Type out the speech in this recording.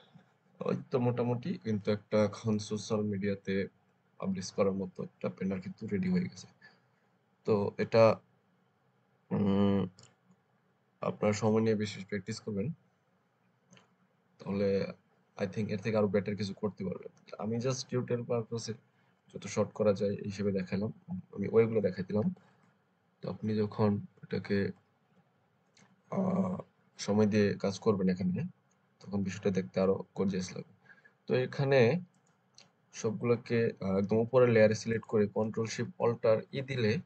ওই তো মোটামুটি কিন্তু একটা এখন সোশ্যাল মিডিয়াতে পাবলিশ করার মতো একটা ব্যানার কিন্তু রেডি হয়ে গেছে। তো এটা আপনার সময় নিয়ে বেশি প্র্যাকটিস করবেন, তাহলে আই থিঙ্ক এর থেকে আরো বেটার কিছু করতে পারবেন। আমি জাস্ট টিউটোরিয়াল পারপাসে যত শর্ট করা যায় এই হিসেবে দেখালাম, আমি ওইগুলো দেখাই দিলাম। তো আপনি যখন এটাকে সময় দিয়ে কাজ করবেন এখানে, তখন বিষয়টা দেখতে আরো গর্জিয়াস লাগবে। তো এখানে সবগুলোকে একদম উপরে লেয়ারে সিলেক্ট করে কন্ট্রোল শিফট অল্টার ই দিলে